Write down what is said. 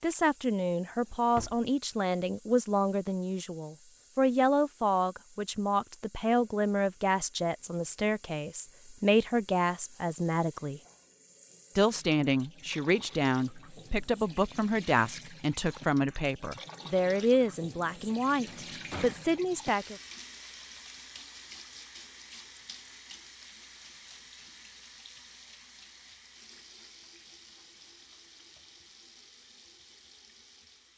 This afternoon her pause on each landing was longer than usual, for a yellow fog, which mocked the pale glimmer of gas jets on the staircase, made her gasp asthmatically. Still standing, she reached down, picked up a book from her desk, and took from it a paper. There it is in black and white. But Sydney's faculty...